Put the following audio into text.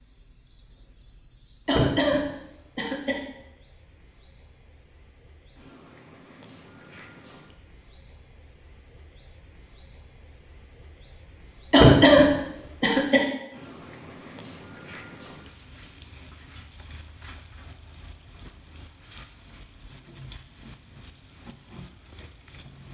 (no speech)